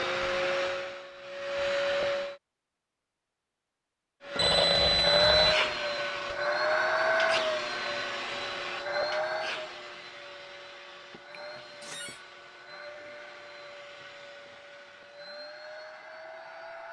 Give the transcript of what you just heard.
(no speech)